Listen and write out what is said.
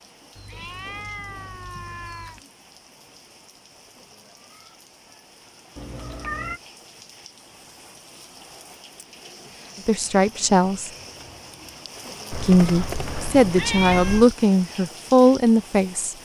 Their striped shells. Kingi, said the child, looking her full in the face